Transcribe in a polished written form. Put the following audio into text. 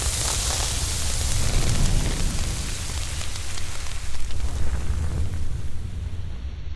(no speech)